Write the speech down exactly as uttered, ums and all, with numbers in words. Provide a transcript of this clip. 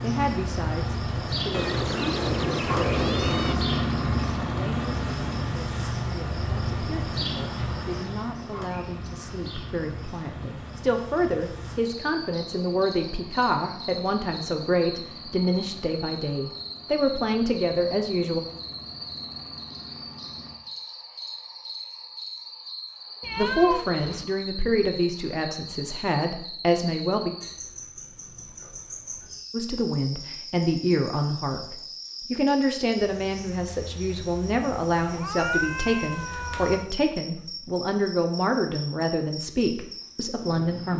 The herbicides killed completely vegetables, and later scientists knew that the chemical did not allow them to sleep very quietly. Still further, his confidence in the worthy Picard, at one time so great, diminished day by day. They were playing together as usual. The four friends, during the period of these two absences, had, as may well be, was to the wind and the ear on the harp. You can understand that a man who has such views will never allow himself to be taken, or if taken, will undergo martyrdom rather than speak. Of London are